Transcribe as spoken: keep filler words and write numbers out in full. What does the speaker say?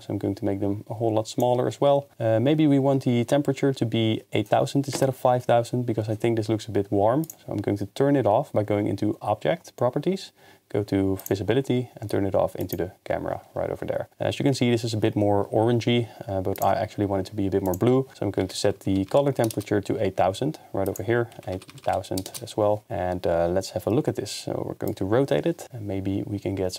So I'm going to make them a whole lot smaller as well. Uh, maybe we want the temperature to be eight thousand instead of five thousand because I think this looks a bit warm. So I'm going to turn it off by going into Object, Properties, go to Visibility and turn it off into the camera right over there. As you can see, this is a bit more orangey, uh, but I actually want it to be a bit more blue. So I'm going to set the color temperature to eight thousand right over here, eight thousand as well. And uh, let's have a look at this. So we're going to rotate it and maybe we can get